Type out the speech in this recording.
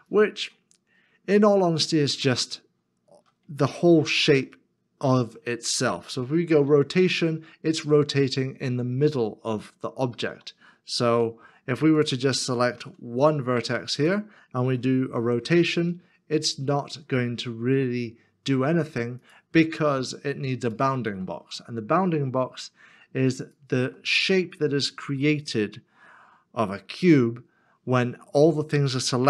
which in all honesty is just the whole shape of itself. So if we go rotation, it's rotating in the middle of the object. So if we were to just select one vertex here and we do a rotation, it's not going to really do anything because it needs a bounding box. And the bounding box is the shape that is created of a cube when all the things are selected